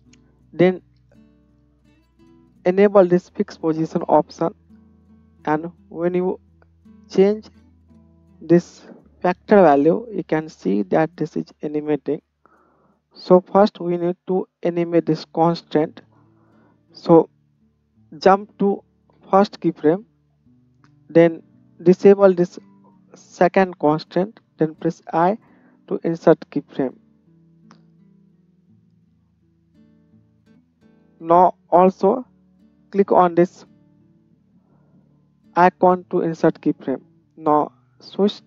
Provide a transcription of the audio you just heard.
Then enable this fixed position option, and when you change this factor value, you can see that this is animating. So first we need to animate this constraint. So jump to first keyframe, then disable this second constraint, then press I to insert keyframe. Now also click on this icon to insert keyframe. Now switch